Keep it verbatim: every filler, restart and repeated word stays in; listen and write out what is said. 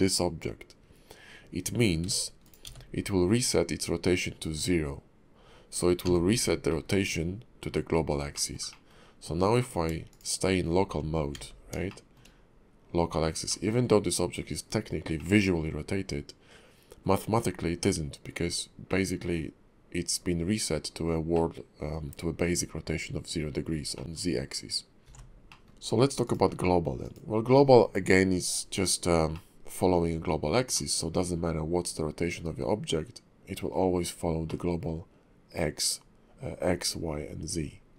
this object. It means it will reset its rotation to zero. So it will reset the rotation to the global axis. So now if I stay in local mode, right, local axis, even though this object is technically visually rotated, mathematically it isn't, because basically it's been reset to a world um, to a basic rotation of zero degrees on z-axis. So let's talk about global then. Well, global again is just um, following a global axis, so it doesn't matter what's the rotation of your object, it will always follow the global x, uh, x, y, and z.